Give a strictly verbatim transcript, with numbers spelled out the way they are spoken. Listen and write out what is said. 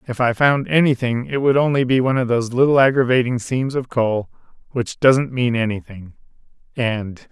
If I found anything, it would only be one of those little aggravating seams of coal, which doesn't mean anything. And